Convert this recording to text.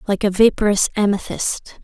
like a vaporous amethyst.